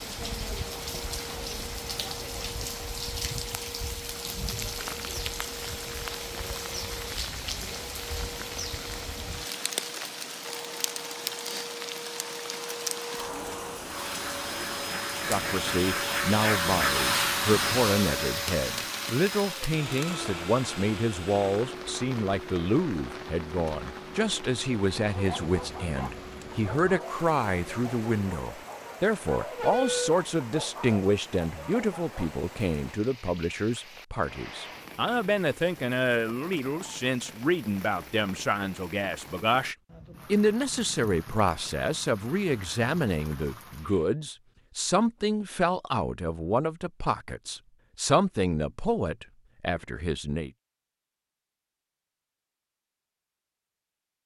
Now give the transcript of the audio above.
Now bodies her coroneted head. Little paintings that once made his walls seem like the Louvre had gone. Just as he was at his wit's end, he heard a cry through the window. Therefore, all sorts of distinguished and beautiful people came to the publisher's parties. I've been thinking a little since reading about them signs o' gas, b'gosh. In the necessary process of re-examining the goods, something fell out of one of the pockets, something the poet, after his nature,